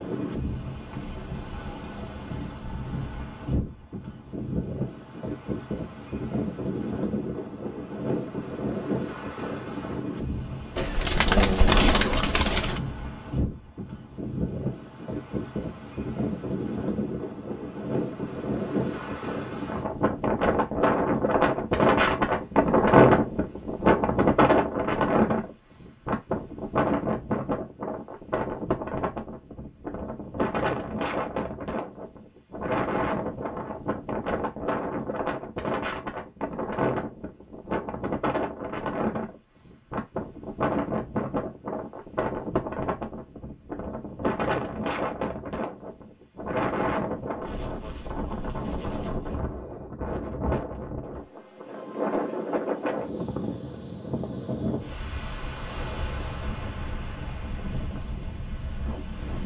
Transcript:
(no speech)